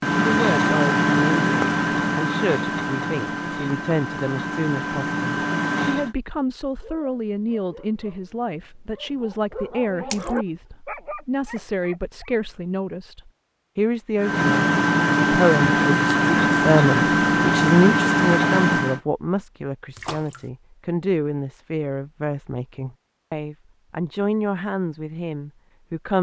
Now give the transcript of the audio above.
should, we think, return to them as soon as possible. She had become so thoroughly annealed into his life that she was like the air he breathed, necessary but scarcely noticed. Here is the opening of a poem called The Scrooge Sermon, which is an interesting example of what muscular Christianity can do in the sphere of verse-making. And join your hands with him who comes